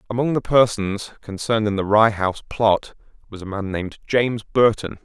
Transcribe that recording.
Among the persons concerned in the Rye House plot was a man named James Burton.